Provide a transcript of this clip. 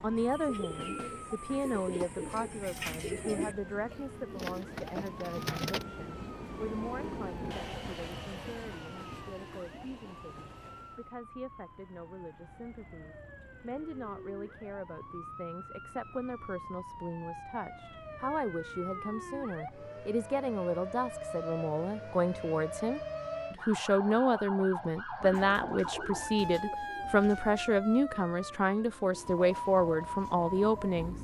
On the other hand, the Pianoti of the Popular Party, who had the directness that belongs to energetic conviction, were the more inclined to the sincerity in his political effusions, because he affected no religious sympathies. Men did not really care about these things, except when their personal spleen was touched. "How I wish you had come sooner. It is getting a little dusk," said Romola, going towards him, who showed no other movement than that which proceeded from the pressure of newcomers trying to force their way forward from all the openings.